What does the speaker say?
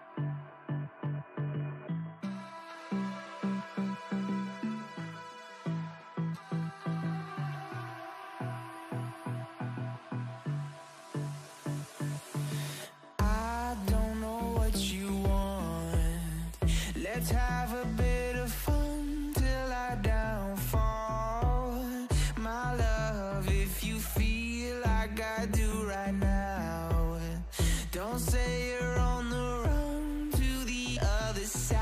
Let's have a bit of fun till I downfall. My love, if you feel like I do right now, don't say you're on the run to the other side.